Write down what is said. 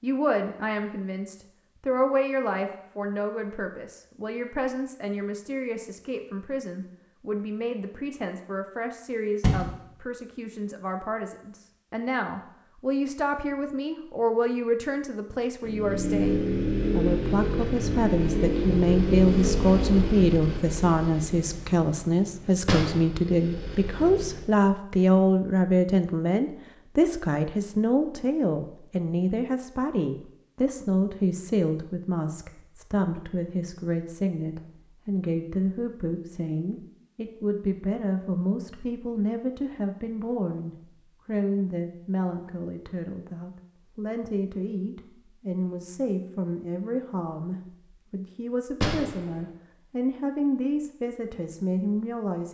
You would, I am convinced, throw away your life for no good purpose, while your presence and your mysterious escape from prison would be made the pretense for a fresh series of persecutions of our partisans. And now, will you stop here with me, or will you return to the place where you are staying? I will pluck off his feathers that he may feel the scorching heat of the sun as his carelessness has caused me to do. Because, laughed the old rabbit gentleman, this kite has no tail, and neither has Spotty. This note he sealed with musk, stamped with his great signet, and gave to the Hoopoe, saying, "It would be better for most people never to have been born." Crooned the melancholy Turtle Dove. Plenty to eat, and was safe from every harm. But he was a prisoner, and having these visitors made him realize